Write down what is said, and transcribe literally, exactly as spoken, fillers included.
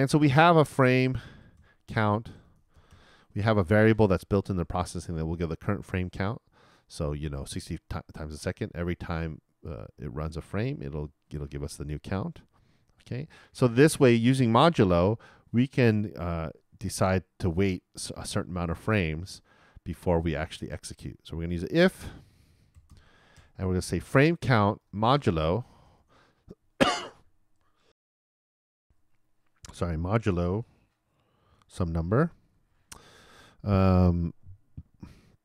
And so we have a frame count. We have a variable that's built in the processing that will give the current frame count. So, you know, sixty times a second, every time uh, it runs a frame, it'll, it'll give us the new count. Okay. So this way, using Modulo, we can uh, decide to wait a certain amount of frames before we actually execute. So we're going to use an if, and we're going to say frame count modulo. Sorry, modulo some number. Um,